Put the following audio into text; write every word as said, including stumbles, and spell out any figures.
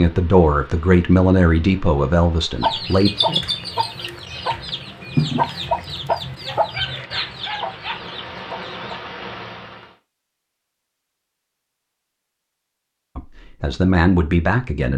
at the door of the great millinery depot of Elveston, late... as the man would be back again